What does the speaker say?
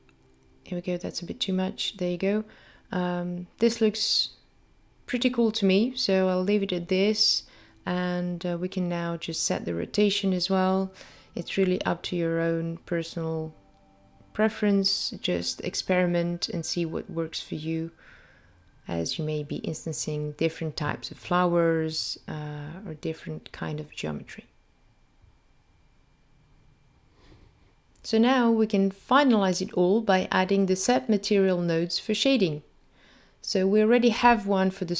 Here we go, that's a bit too much. There you go. This looks pretty cool to me, so I'll leave it at this, and we can now just set the rotation as well. It's really up to your own personal preference. Just experiment and see what works for you, as you may be instancing different types of flowers or different kind of geometry. So now we can finalize it all by adding the set material nodes for shading. So we already have one for the